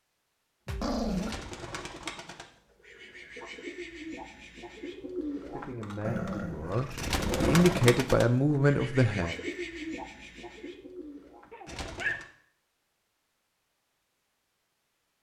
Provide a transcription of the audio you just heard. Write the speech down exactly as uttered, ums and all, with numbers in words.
Picking a manual indicated by a movement of the head.